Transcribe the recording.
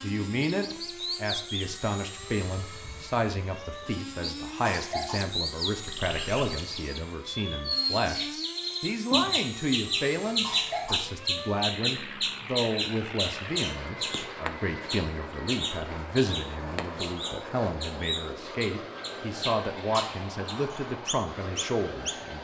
"Do you mean it?" asked the astonished Phelan, sizing up the thief as the highest example of aristocratic elegance he had ever seen in the flesh. "He's lying to you, Phelan," persisted Gladwin, though with less vehemence, a great feeling of relief having visited him in the belief that Helen had made her escape. He saw that Watkins had lifted the trunk on his shoulders and